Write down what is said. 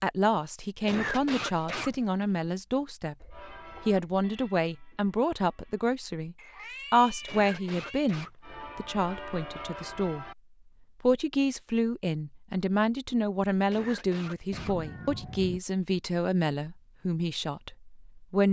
At last he came upon the child sitting on Amella's doorstep. He had wandered away and brought up at the grocery. Asked where he had been, the child pointed to the store. Portuguese flew in and demanded to know what Amella was doing with his boy. Portuguese and Vito Amella, whom he shot, were